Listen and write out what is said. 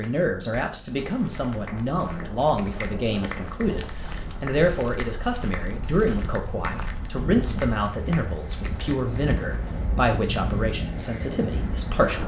nerves are apt to become somewhat numbed long before the game is concluded, and therefore it is customary, during the Kokwai, to rinse the mouth at intervals with pure vinegar, by which operation sensitivity is partially